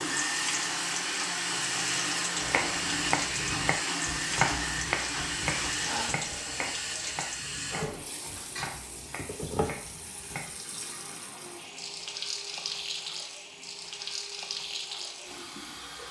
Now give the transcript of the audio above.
(no speech)